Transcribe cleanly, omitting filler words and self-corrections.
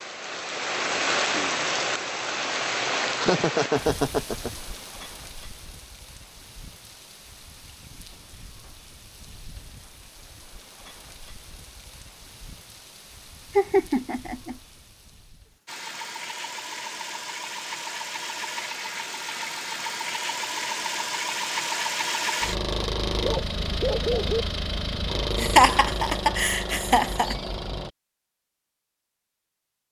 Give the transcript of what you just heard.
(no speech)